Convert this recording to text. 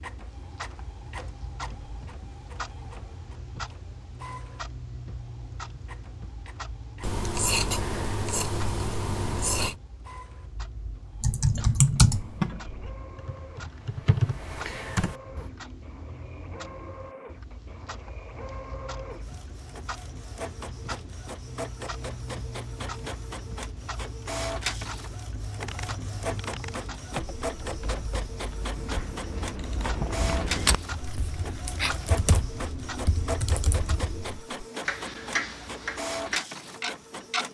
(no speech)